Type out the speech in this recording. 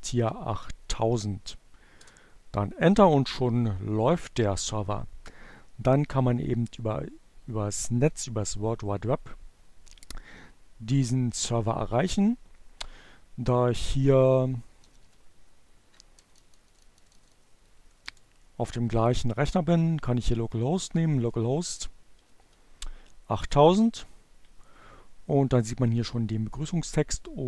TIA 8000. Dann Enter und schon läuft der Server. Dann kann man eben übers Netz, übers World Wide Web diesen Server erreichen. Da ich hier auf dem gleichen Rechner bin, kann ich hier Localhost nehmen, Localhost 8000. Und dann sieht man hier schon den Begrüßungstext